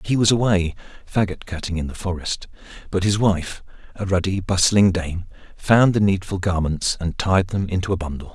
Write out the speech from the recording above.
He was away, faggot-cutting in the forest, but his wife, a ruddy, bustling dame, found the needful garments and tied them into a bundle.